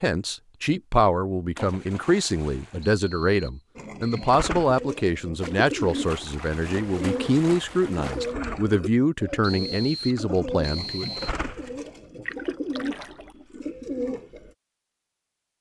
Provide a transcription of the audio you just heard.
Hence, cheap power will become increasingly a desideratum, and the possible applications of natural sources of energy will be keenly scrutinized with a view to turning any feasible plan to it.